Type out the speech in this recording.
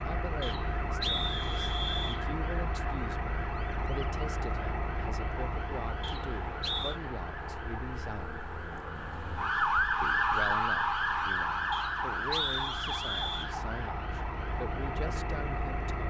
Underrated strikers, if you will excuse me, but a testator has a perfect right to do what he likes with his own money. Well enough, but we're in society so much that we just don't have time